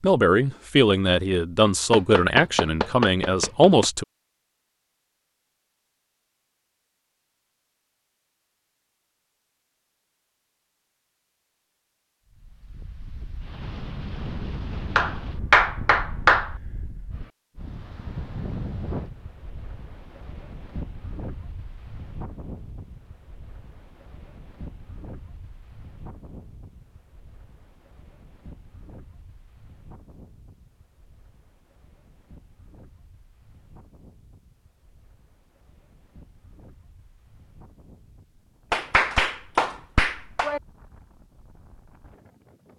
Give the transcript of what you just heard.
Milbury, feeling that he had done so good an action in coming as almost to